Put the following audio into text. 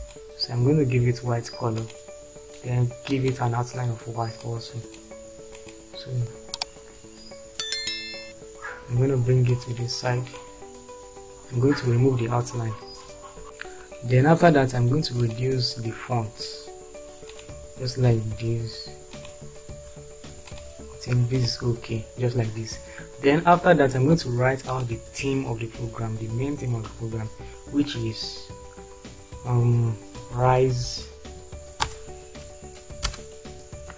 So I'm going to give it white color, then give it an outline of white also. So I'm going to bring it to this side. I'm going to remove the outline. Then after that, I'm going to reduce the font, just like this. I think this is okay, just like this. Then after that, I'm going to write out the theme of the program, the main theme of the program, which is Rise